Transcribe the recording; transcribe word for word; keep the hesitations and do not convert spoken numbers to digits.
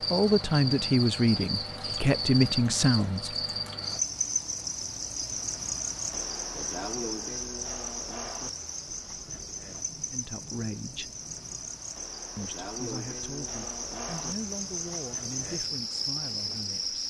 All the time that he was reading, he kept emitting sounds. Pent-up rage. As I have told you, and no longer wore an indifferent smile on her lips.